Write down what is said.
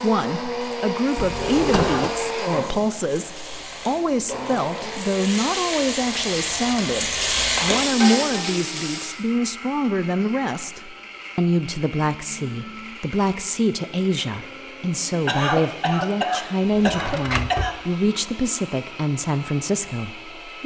1. A group of even beats, or pulses, always felt, though not always actually sounded, one or more of these beats being stronger than the rest. Danube to the Black Sea to Asia, and so by way of India, China, and Japan, you reach the Pacific and San Francisco.